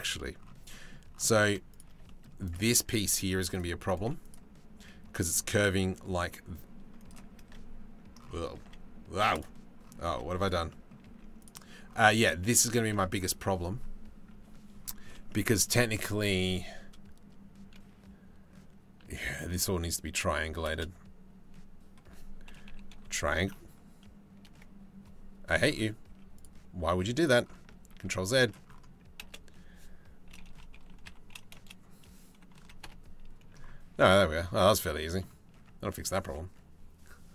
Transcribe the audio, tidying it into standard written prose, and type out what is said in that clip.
actually. So this piece here is going to be a problem because it's curving like... Whoa. Wow. Oh, what have I done? Yeah, this is going to be my biggest problem because technically... Yeah, this all needs to be triangulated. Triangle. I hate you. Why would you do that? Control Z. Oh, there we go. Oh, that was fairly easy. That'll fix that problem.